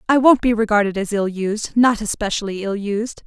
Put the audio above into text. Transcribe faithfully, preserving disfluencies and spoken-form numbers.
I won't be regarded as ill-used, not especially ill-used.